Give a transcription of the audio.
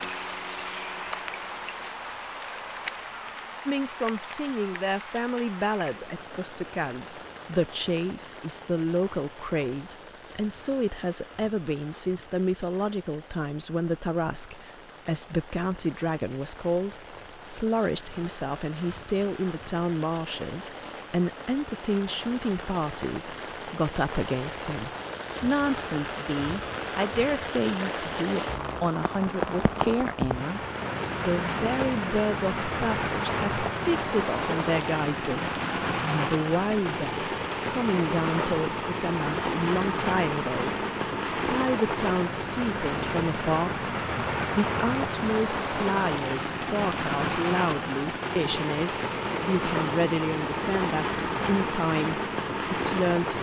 Coming from singing their family ballad at Costecalde, the chase is the local craze, and so it has ever been since the mythological times when the Tarasque, as the county dragon was called, flourished himself and his tail in the town marshes, and entertained shooting parties got up against him. Nonsense, Bee. I dare say you could do it on 100 with care, Anna. The very birds of passage have ticked it off in their guidebooks, and the wild ducks, coming down towards the Camargue in long triangles, sky the town steeples from afar. The outmost flyers squawk out loudly. You can readily understand that, in time, it learned